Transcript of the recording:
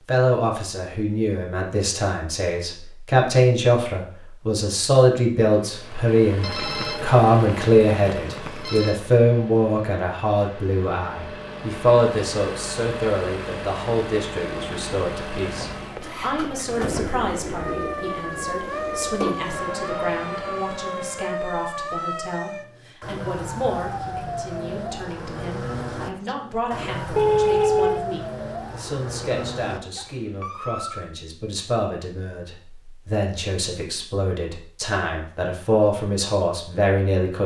fellow officer who knew him at this time says, Captain Joffre was a solidly built Hurrian, calm and clear-headed, with a firm walk and a hard blue eye. He followed this up so thoroughly that the whole district was restored to peace. I was sort of surprised, Parry, he answered, swinging Ethel to the ground and watching her scamper off to the hotel. And what is more, he continued, turning to him, I have not brought a hamper which makes one of me. The son sketched out a scheme of cross trenches, but his father demurred. Then Joseph exploded, time that a fall from his horse very nearly cost